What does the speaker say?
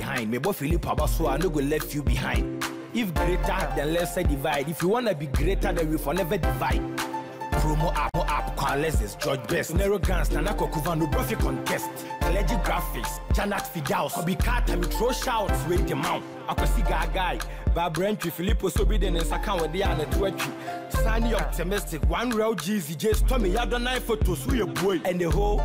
time. Me boy Philip Abaso, I no go left you behind. If greater then lesser divide. If you wanna be greater, then we for never divide. Promo app, Qualesses, George Best, Nero Gans, Tanako Kuva, no profit contest. Legend graphics, Janak Fidals, I'll be cat and we throw shouts, wait the mount. I can see guy, Brentry, Filippo Sobiden and Sakan with the other 20. Sunny optimistic, one real GZ, just Tommy, you have done 9 photos, who your boy, and the whole